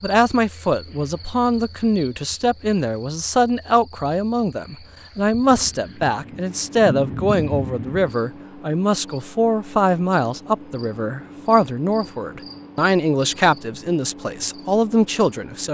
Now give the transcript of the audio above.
But as my foot was upon the canoe to step in there was a sudden outcry among them, and I must step back, and instead of going over the river, I must go 4 or 5 miles up the river farther northward. 9 English captives in this place, all of them children, etc.